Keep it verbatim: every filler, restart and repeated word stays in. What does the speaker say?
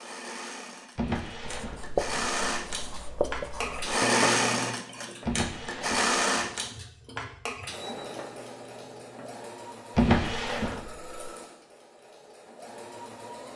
(no speech)